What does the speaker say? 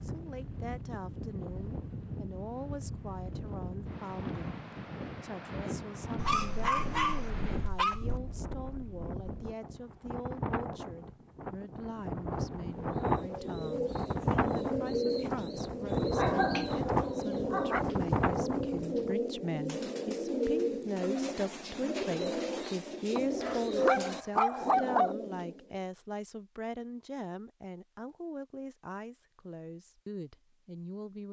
So late that afternoon, when all was quiet around the fountain, Tadros was humping very wearily behind the old stone wall at the edge of the old orchard. Red Lion was made very tired, and the price of drugs rose in the market, so that the drug makers became rich men. His pink nose stopped twinkling, his ears folded themselves down like a slice of bread and jam, and Uncle Wiggily's eyes closed. "Good, and you will be